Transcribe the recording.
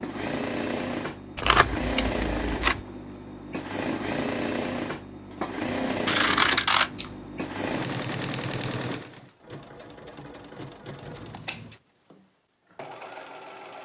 (no speech)